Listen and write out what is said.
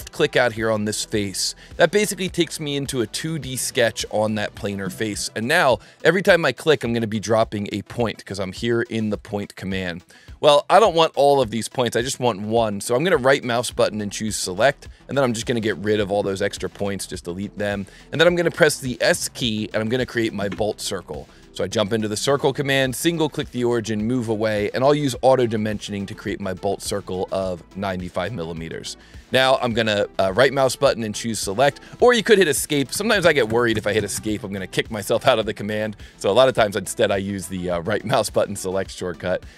click out here on this face, that basically takes me into a 2D sketch on that planar face. And now every time I click, I'm going to be dropping a point because I'm here in the point command. Well, I don't want all of these points. I just want one. So I'm going to right mouse button and choose select. And then I'm just going to get rid of all those extra points, just delete them. And then I'm going to press the S key and I'm going to create my bolt circle. So I jump into the circle command, single click the origin, move away, and I'll use auto dimensioning to create my bolt circle of 95 millimeters. Now I'm gonna right mouse button and choose select, or you could hit escape. Sometimes I get worried if I hit escape, I'm gonna kick myself out of the command. So a lot of times instead I use the right mouse button select shortcut.